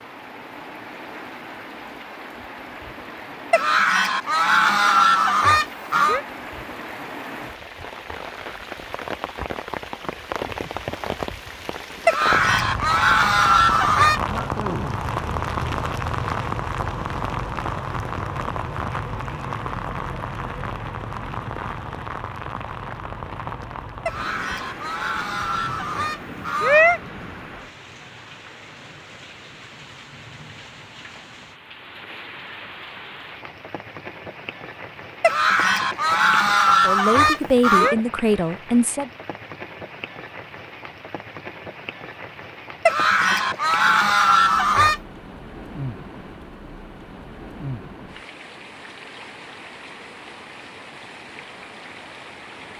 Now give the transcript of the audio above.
Laid the baby in the cradle and said,